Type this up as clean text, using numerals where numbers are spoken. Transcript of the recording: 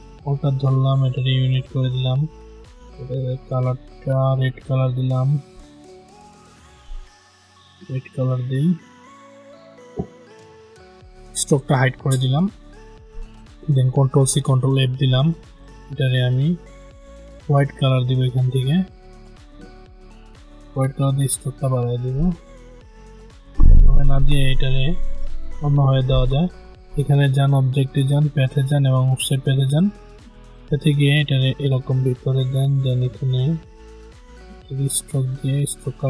ওটা ধরলাম, এটা ইউনিট করে দিলাম, কালারটা রেড কালার দিলাম, রেড কালার দিই, স্ট্রোকটা হাইড করে দিলাম, দেন কন্ট্রোল সি কন্ট্রোল এফ দিলাম, এটারে আমি হোয়াইট কালার দিব, এখান থেকে হোয়াইট কালার দিয়ে স্ট্রোকটা বাড়াই দিব, না দিয়ে এটারে অন্য হয়ে দেওয়া যায়। এখানে যান, অবজেক্টে যান, প্যাথে যান এবং অফসেট প্যাথে যান, প্যাথে গিয়ে এটারে এরকম ভিতরে দেন, দেন এখানে স্ট্রোক দিয়ে স্ট্রোক